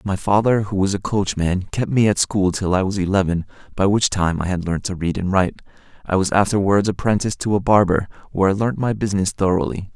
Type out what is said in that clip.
My father, who was a coachman, kept me at school till I was 11, by which time I had learnt to read and write. I was afterwards apprenticed to a barber, where I learnt my business thoroughly.